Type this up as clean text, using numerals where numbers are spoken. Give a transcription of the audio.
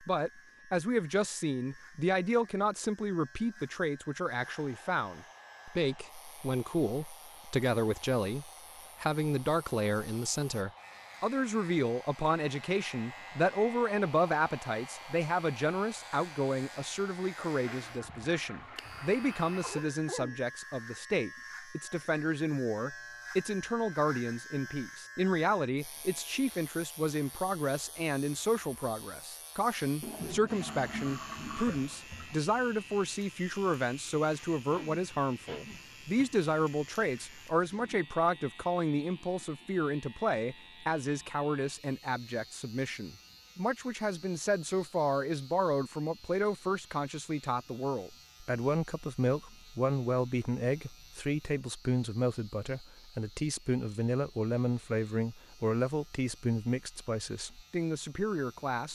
But, as we have just seen, the ideal cannot simply repeat the traits which are actually found. Bake, when cool, together with jelly, having the dark layer in the center. Others reveal, upon education, that over and above appetites, they have a generous, outgoing, assertively courageous disposition. They become the citizen subjects of the state, its defenders in war, its internal guardians in peace. In reality, its chief interest was in progress and in social progress. Caution, circumspection, prudence, desire to foresee future events so as to avert what is harmful. These desirable traits are as much a product of calling the impulse of fear into play as is cowardice and abject submission. Much which has been said so far is borrowed from what Plato first consciously taught the world. Add 1 cup of milk, 1 well-beaten egg, 3 tablespoons of melted butter, and a teaspoon of vanilla or lemon flavoring, or a level teaspoon of mixed spices. The superior class